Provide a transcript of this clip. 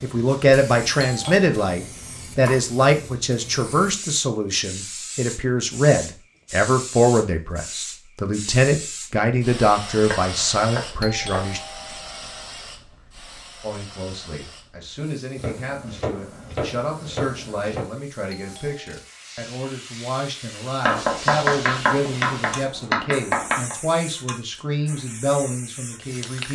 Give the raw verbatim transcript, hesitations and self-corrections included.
If we look at it by transmitted light, that is light which has traversed the solution, it appears red. Ever forward they pressed, the lieutenant guiding the doctor by silent pressure on his following closely. As soon as anything happens to it, shut off the searchlight and let me try to get a picture. Had orders to wash and arise, cattle were driven into the depths of the cave, and twice were the screams and bellowings from the cave repeated.